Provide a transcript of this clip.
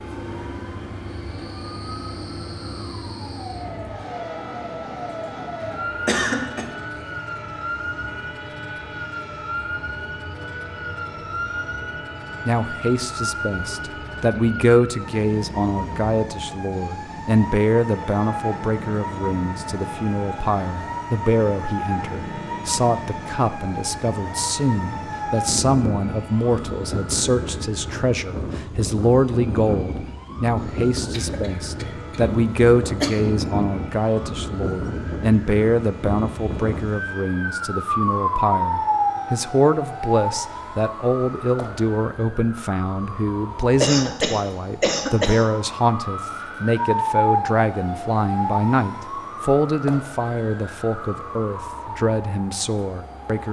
Now haste is best, that we go to gaze on our Geatish lord, and bear the bountiful breaker of rings to the funeral pyre. The barrow he entered, sought the cup, and discovered soon that someone of mortals had searched his treasure, his lordly gold. Now haste is best, that we go to gaze on our Geatish lord, and bear the bountiful breaker of rings to the funeral pyre. His hoard of bliss that old ill-doer open found, who, blazing at twilight, the barrows haunteth, naked foe dragon flying by night. Folded in fire the folk of earth dread him sore, breaker